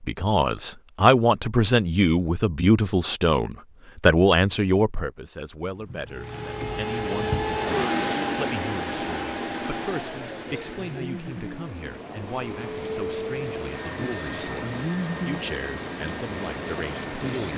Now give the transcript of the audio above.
because I want to present you with a beautiful stone that will answer your purpose as well or better than anyone else. Let me hear your story. But first, explain how you came to come here and why you acted so strangely at the jewelry store. 2 chairs and some lights arranged clearly